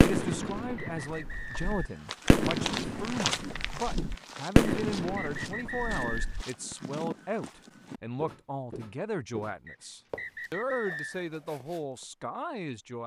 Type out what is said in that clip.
It is described as like gelatin, much firmer, but having been in water 24 hours, it swelled out and looked altogether gelatinous. Third, to say that the whole sky is gelatinous.